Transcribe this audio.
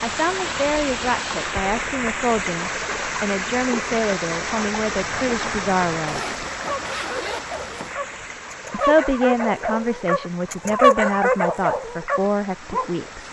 I found this very rat ship by asking a soldier and a German sailor there told me where the Kurdish bazaar was. And so began that conversation which has never been out of my thoughts for 4 hectic weeks.